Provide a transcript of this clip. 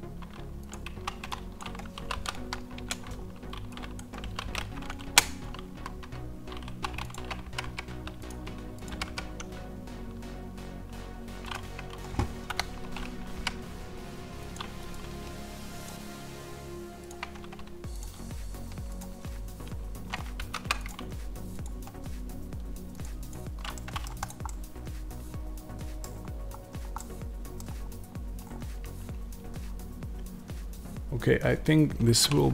Okay, I think this will